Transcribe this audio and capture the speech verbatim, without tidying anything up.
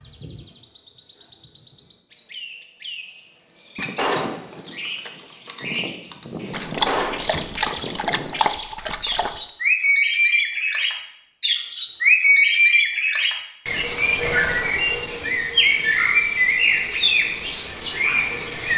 (no speech)